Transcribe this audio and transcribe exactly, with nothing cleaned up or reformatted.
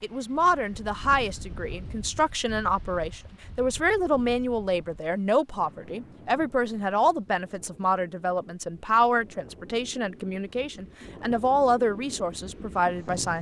It was modern to the highest degree in construction and operation. There was very little manual labor there, no poverty. Every person had all the benefits of modern developments in power, transportation, and communication, and of all other resources provided by science.